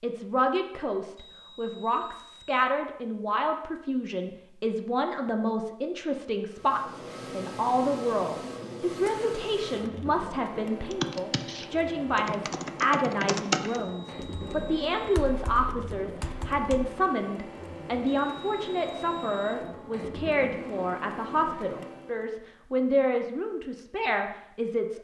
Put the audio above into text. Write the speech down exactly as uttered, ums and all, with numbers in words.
Its rugged coast, with rocks scattered in wild profusion, is one of the most interesting spots in all the world. His reputation must have been painful, judging by his agonizing groans, but the ambulance officers had been summoned, and the unfortunate sufferer was cared for at the hospital. When there is room to spare is its